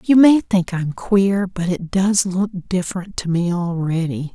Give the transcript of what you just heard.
You may think I'm queer, but it does look different to me already.